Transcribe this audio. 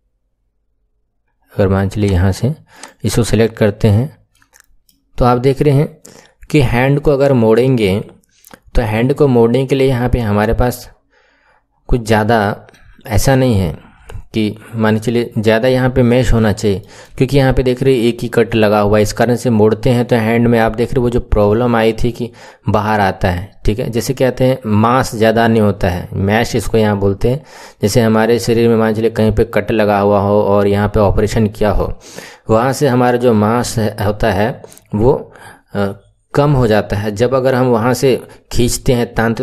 अगर मान चलिए यहाँ से इसको सेलेक्ट करते हैं तो आप देख रहे हैं कि हैंड को अगर मोड़ेंगे तो हैंड को मोड़ने के लिए यहाँ पे हमारे पास कुछ ज़्यादा ऐसा नहीं है कि मान चलिए ज़्यादा यहाँ पे मैश होना चाहिए, क्योंकि यहाँ पे देख रहे हैं एक ही कट लगा हुआ है। इस कारण से मोड़ते हैं तो हैंड में आप देख रहे हो वो जो प्रॉब्लम आई थी कि बाहर आता है, ठीक है। जैसे कहते हैं मांस ज़्यादा नहीं होता है, मैश इसको यहाँ बोलते हैं। जैसे हमारे शरीर में मान चलिए कहीं पे कट लगा हुआ हो और यहाँ पे ऑपरेशन किया हो, वहाँ से हमारा जो मांस होता है वो कम हो जाता है। जब अगर हम वहाँ से खींचते हैं, तानते